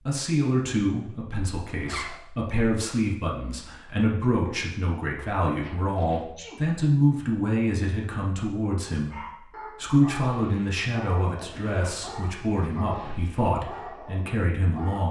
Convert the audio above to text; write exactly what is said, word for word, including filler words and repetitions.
A seal or two, a pencil case, a pair of sleeve buttons, and a brooch of no great value were all. Phantom moved away as it had come towards him. Scrooge followed in the shadow of its dress, which bore him up, he thought, and carried him along.